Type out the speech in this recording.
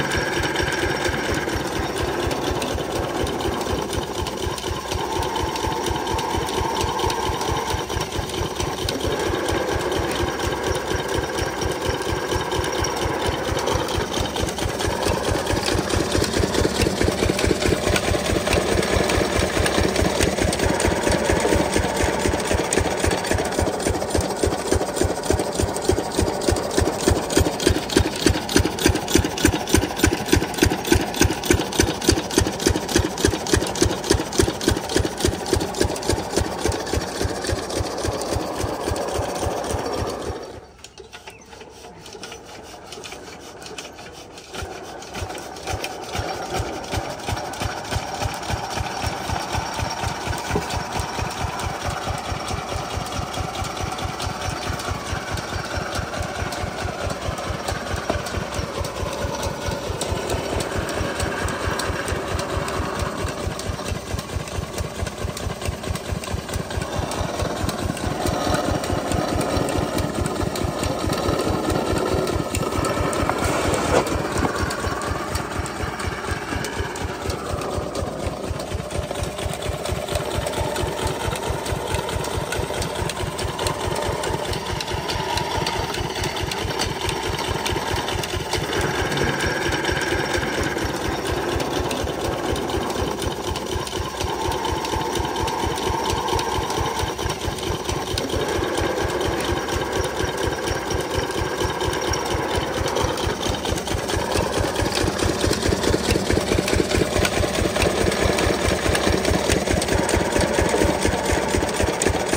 (no speech)